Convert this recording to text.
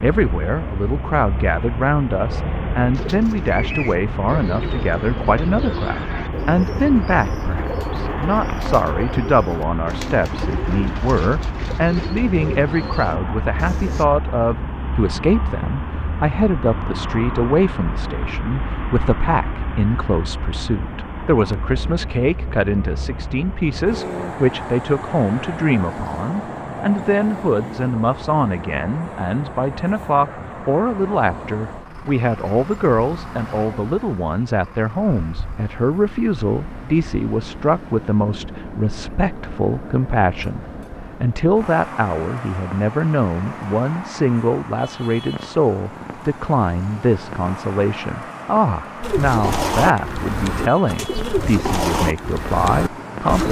Everywhere a little crowd gathered round us, and then we dashed away far enough to gather quite another crowd, and then back perhaps, not sorry to double on our steps if need were, and leaving every crowd with a happy thought of, to escape them, I headed up the street away from the station, with the pack in close pursuit. There was a Christmas cake cut into 16 pieces, which they took home to dream upon, and then hoods and muffs on again, and by 10 o'clock, or a little after, we had all the girls and all the little ones at their homes. At her refusal, Disi was struck with the most respectful compassion. Until that hour he had never known one single lacerated soul decline this consolation. "Ah, now that would be telling," Disi would make reply,